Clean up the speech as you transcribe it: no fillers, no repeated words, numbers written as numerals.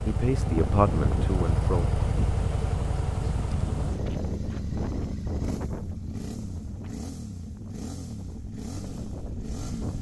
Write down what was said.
He paced the apartment to and fro.